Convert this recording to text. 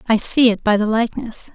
I see it by the likeness.